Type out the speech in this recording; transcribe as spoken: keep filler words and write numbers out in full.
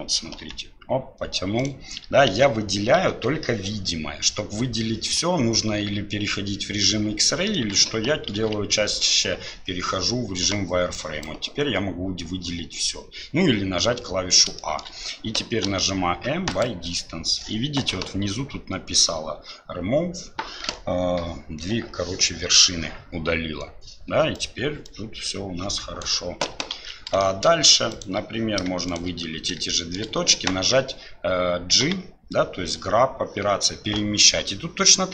Вот смотрите, оп, потянул. Да, я выделяю только видимое. Чтобы выделить все, нужно или переходить в режим X-Ray, или что я делаю чаще, перехожу в режим Wireframe. Вот теперь я могу выделить все. Ну или нажать клавишу А. И теперь нажимаю M by Distance. И видите, вот внизу тут написала Remove. Э, две, короче, вершины удалила. Да, и теперь тут все у нас хорошо. А дальше, например, можно выделить эти же две точки, нажать э, G, да, то есть Grab операция, перемещать. И тут точно